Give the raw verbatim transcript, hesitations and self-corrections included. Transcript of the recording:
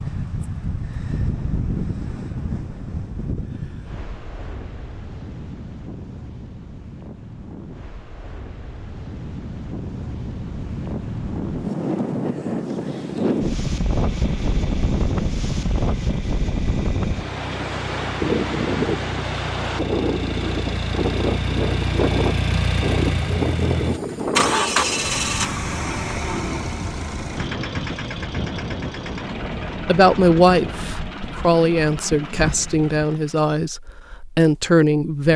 About my wife, Crawley answered, casting down his eyes and turning very